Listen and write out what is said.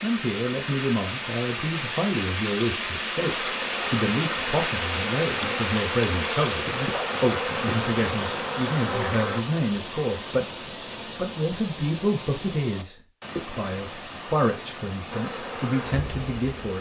And here let me remark I approve highly of your wish to escape, to the least possible delay of your present sojourn. Oh, and forgetting, you may as well tell his name, of course, but what a beautiful book it is! It requires courage, for instance, to be tempted to give for